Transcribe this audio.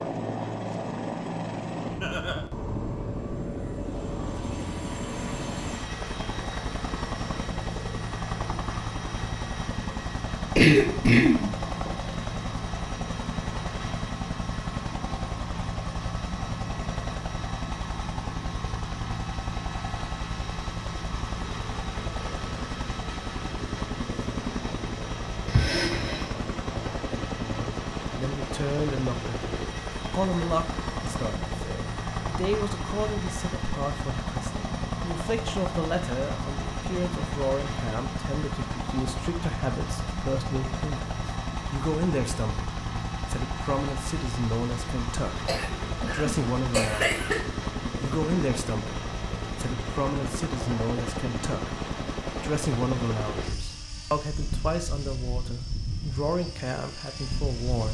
Turn and lock it. Column lock start. Day was accordingly set apart for the testing. The infliction of the latter on the appearance of Roaring Camp tended to produce stricter habits of personal cleanliness. "You go in there, Stumpy," said a prominent citizen known as Kentucky, addressing one of the men. "You go in there, Stumpy," said a prominent citizen known as Kentucky, addressing one of the loungers. The dog had been twice underwater. Roaring Camp had been forewarned.